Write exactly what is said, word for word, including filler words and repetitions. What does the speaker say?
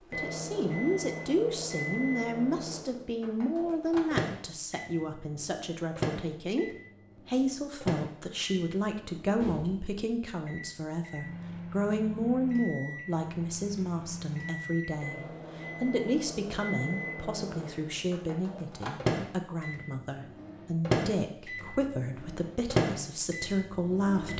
But it seems, it do seem, there must have been more than that to set you up in such a dreadful taking." Hazel felt that she would like to go on picking currants for ever, growing more and more like Missus Marston every day, and at least becoming, possibly through sheer benignity, a grandmother. And Dick quivered with the bitterness of satirical laughter.